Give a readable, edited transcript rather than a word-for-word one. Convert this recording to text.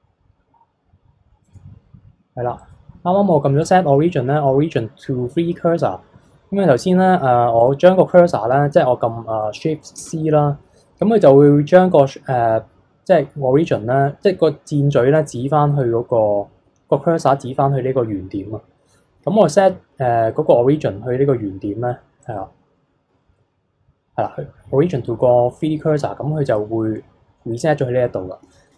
係啦，啱啱我撳咗 set origin 咧 ，origin to free cursor。咁啊頭先咧我將個 cursor 咧，即係我撳Shift C 啦，咁佢就會將個即係 origin 咧，即係個箭嘴咧指翻去嗰個 cursor 指翻去呢個原點啊。咁我 set 嗰個 origin 去呢個原點咧，係啦 origin to 個 free cursor， 咁佢就會 reset 咗喺呢一度啦。